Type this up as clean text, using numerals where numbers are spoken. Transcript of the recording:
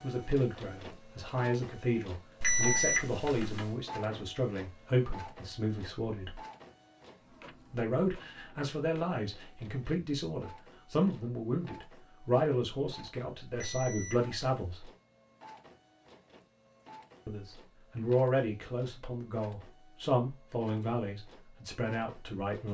was a pillared grove, as high as a cathedral, and except for the hollies among which the lads were struggling, open and smoothly swarded. They rode as for their lives, in complete disorder. Some of them were wounded. Riderless horses galloped at their side with bloody saddles, and were already close upon the goal. Some, following valleys, had spread out to right and